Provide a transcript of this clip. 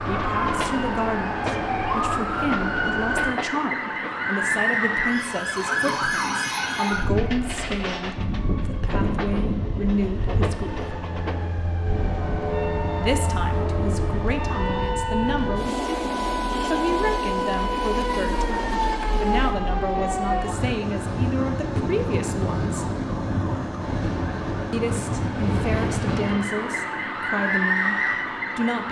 They passed through the gardens, which for him had lost their charm, and the sight of the princess's footprints on the golden scaled pathway renewed his grief. This time, to his great annoyance, the number was different, so he reckoned them for the third time. But now the number was not the same as either of the previous ones. "Sweetest and fairest of damsels," cried the moon, "do not